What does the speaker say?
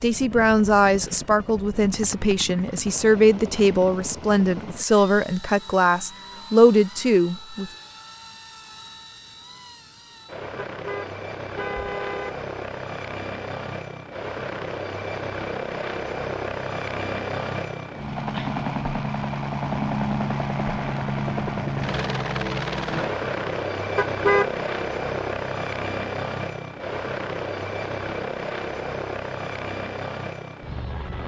Stacy Brown's eyes sparkled with anticipation as he surveyed the table resplendent with silver and cut glass, loaded, too, with